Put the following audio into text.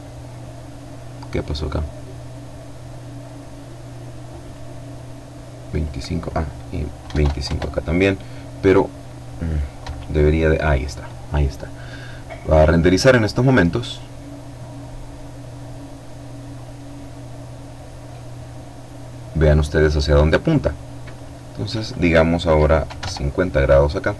¿Qué pasó acá? 25, y 25 acá también, pero debería de... ahí está. Va a renderizar en estos momentos. Vean ustedes hacia dónde apunta. Entonces digamos ahora 50 grados acá.